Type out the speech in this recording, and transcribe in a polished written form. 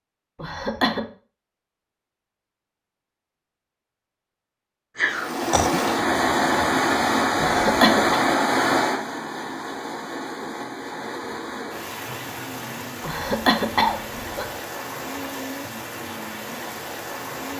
(no speech)